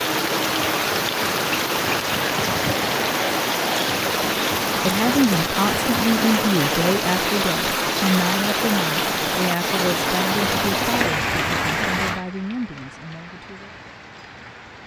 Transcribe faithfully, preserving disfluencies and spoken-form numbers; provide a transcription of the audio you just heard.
It hasn't been constantly in view day after day, and night after night, the afterwards found it to be followed by the Indians and never to